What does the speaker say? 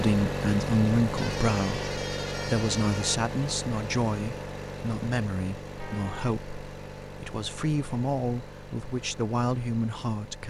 and unwrinkled brow. There was neither sadness, nor joy, nor memory, nor hope. It was free from all with which the wild human heart can